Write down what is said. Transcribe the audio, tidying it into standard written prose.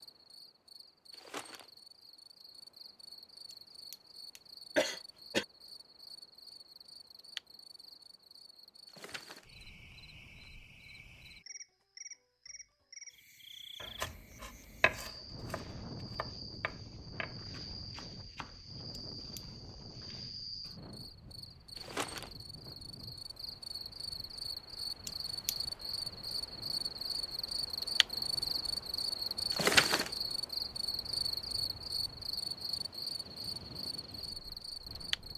(no speech)